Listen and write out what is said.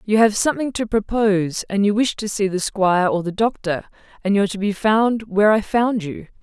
You have something to propose, and you wish to see the squire or the doctor, and you're to be found where I found you.